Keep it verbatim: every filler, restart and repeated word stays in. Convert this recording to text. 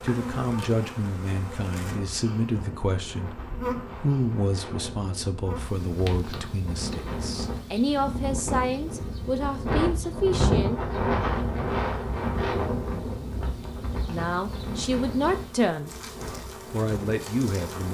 To the calm judgment of mankind is submitted the question, who was responsible for the war between the states? Any of his science would have been sufficient. Now she would not turn. Or I'd let you have the